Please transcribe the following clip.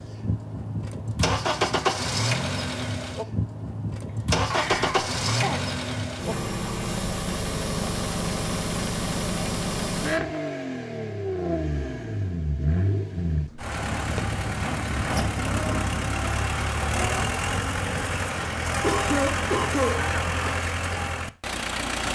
(no speech)